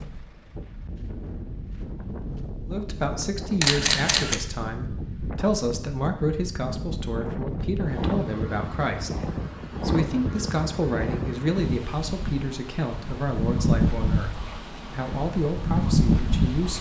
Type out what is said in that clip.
Luke, about 60 years after this time, tells us that Mark wrote his gospel story from what Peter had told him about Christ. So we think this gospel writing is really the Apostle Peter's account of our Lord's life on earth, how all the old prophecies which he used